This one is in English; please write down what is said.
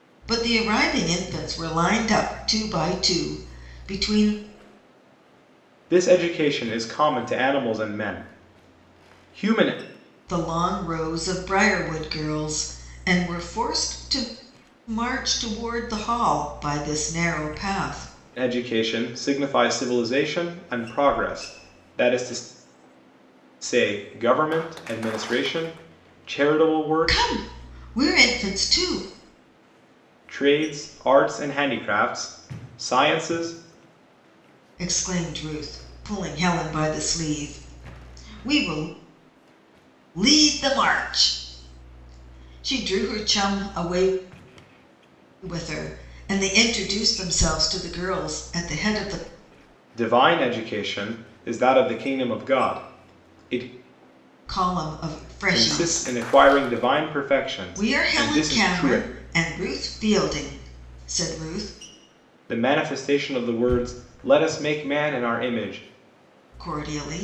But the arriving infants were lined up 2 by 2 between. This education is common to animals and men. The long rows of Briarwood girls, and were forced to march toward the hall by this narrow path. Education signifies civilization and progress. That is to say, government, administration, charitable work. Come, we're infants too. Trades, arts and handicrafts, sciences, exclaimed Ruth, pulling Helen by the sleeve. We will lead the march. She drew her chum away with her, and they introduced themselves to the girls at the head of the. Divine education is that of the kingdom of God. It column of freshies consists in acquiring divine perfections. We are Helen Cameron and Ruth Fielding, said Ruth. The manifestation of the words, "Let us make man in our image," cordially.